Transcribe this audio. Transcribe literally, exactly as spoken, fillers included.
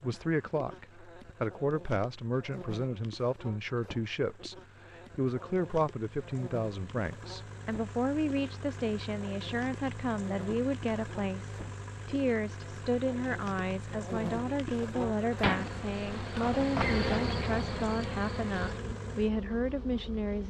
It was three o'clock. At a quarter past, a merchant presented himself to insure two ships. It was a clear profit of fifteen thousand francs. And before we reached the station, the assurance had come that we would get a place. Tears stood in her eyes as my daughter gave the letter back, saying, "Mother, we don't trust God half enough." We had heard of missionaries